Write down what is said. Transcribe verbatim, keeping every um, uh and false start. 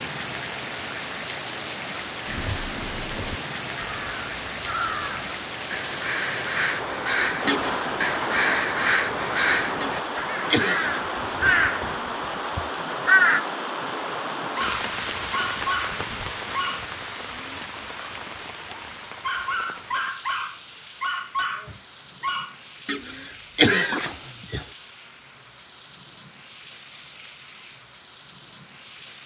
(no speech)